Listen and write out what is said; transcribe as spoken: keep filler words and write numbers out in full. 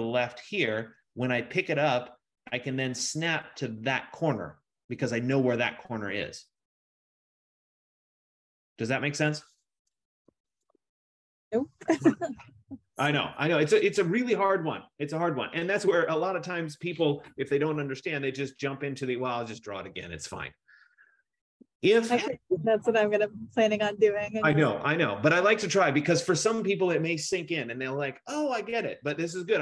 left here, when I pick it up, I can then snap to that corner because I know where that corner is. Does that make sense? Nope. I know, I know. It's a, it's a really hard one. It's a hard one. And that's where a lot of times people, if they don't understand, they just jump into the, well, I'll just draw it again. It's fine. If that's what I'm going to planning on doing. I know, I know. But I like to try because for some people it may sink in and they're like, oh, I get it. But this is good.